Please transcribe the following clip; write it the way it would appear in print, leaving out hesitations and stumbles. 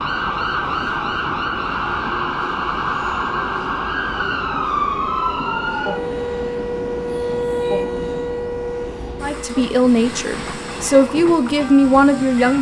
To be ill-natured. So if you will give me one of your young